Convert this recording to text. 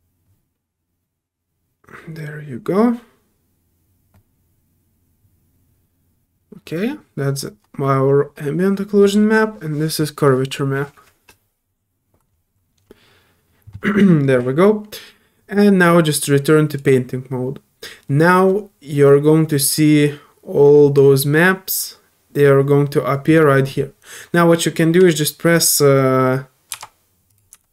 There you go. Okay, that's our ambient occlusion map, and this is curvature map. There we go. And now just return to painting mode. Now you're going to see all those maps. They are going to appear right here. Now what you can do is just press